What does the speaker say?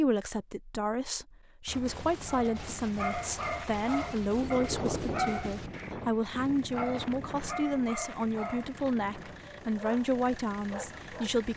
"You will accept it, Doris." She was quite silent for some minutes. Then a low voice whispered to her, "I will hang jewels more costly than this on your beautiful neck and round your white arms. You shall be